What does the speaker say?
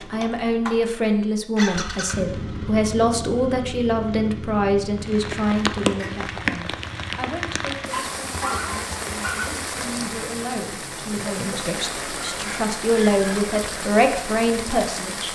I am only a friendless woman, I said, who has lost all that she loved and prized and who is trying to win it back again. I won't take this alone, he told him stretched, to trust you alone with that correct-brained personage.